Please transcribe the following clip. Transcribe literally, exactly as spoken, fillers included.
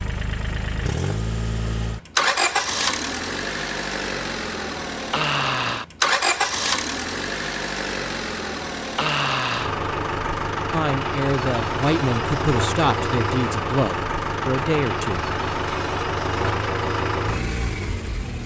Time ere the white men could put a stop to their deeds of blood for a day or two.